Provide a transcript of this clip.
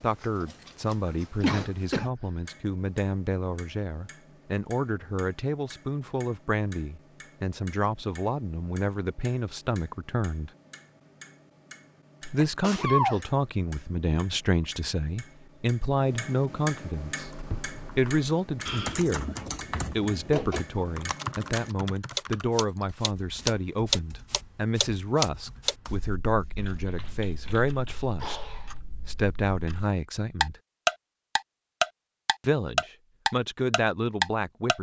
Dr. Somebody presented his compliments to Madame de la Rougierre, and ordered her a tablespoonful of brandy and some drops of laudanum whenever the pain of stomach returned. This confidential talking with Madame, strange to say, implied no confidence. It resulted from fear. It was deprecatory. At that moment the door of my father's study opened, and Mrs. Rusk, with her dark, energetic face very much flushed, stepped out in high excitement. Village, much good that little black whipper